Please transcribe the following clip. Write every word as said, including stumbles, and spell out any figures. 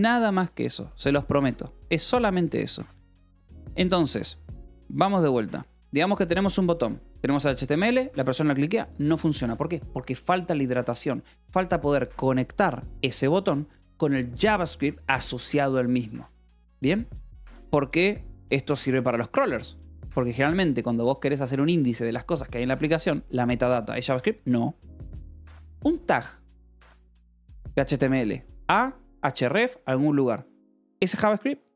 Nada más que eso, se los prometo. Es solamente eso. Entonces, vamos de vuelta. Digamos que tenemos un botón. Tenemos H T M L, la persona cliquea, no funciona. ¿Por qué? Porque falta la hidratación. Falta poder conectar ese botón con el JavaScript asociado al mismo. ¿Bien? ¿Por qué esto sirve para los crawlers? Porque generalmente cuando vos querés hacer un índice de las cosas que hay en la aplicación, la metadata es JavaScript, no. Un tag de H T M L a href a algún lugar. ¿Es JavaScript?